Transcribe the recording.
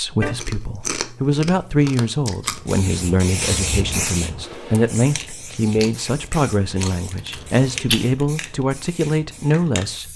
with his pupil, who was about 3 years old when his learned education commenced, and at length he made such progress in language as to be able to articulate no less